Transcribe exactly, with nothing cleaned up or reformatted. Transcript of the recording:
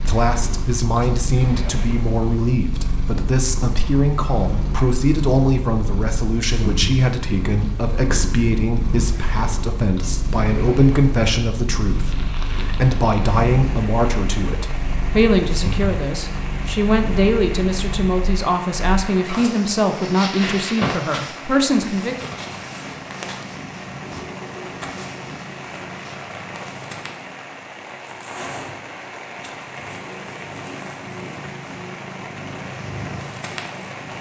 At last his mind seemed to be more relieved, but this appearing calm proceeded only from the resolution which he had taken of expiating his past offense by an open confession of the truth, and by dying a martyr to it. Failing to secure this, she went daily to Mister Tumulty's office asking if he himself would not intercede for her. Persons convicted.